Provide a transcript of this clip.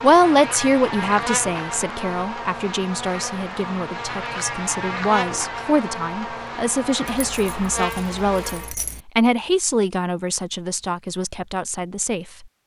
"Well, let's hear what you have to say," said Carol, after James Darcy had given what the detectives considered was, for the time, a sufficient history of himself and his relative, and had hastily gone over such of the stock as was kept outside the safe.